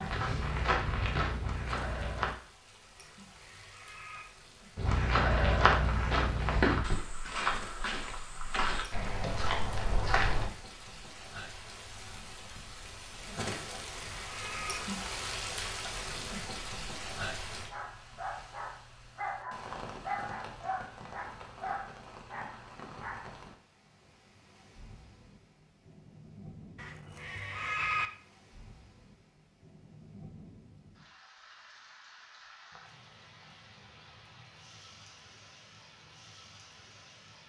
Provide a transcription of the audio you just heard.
(no speech)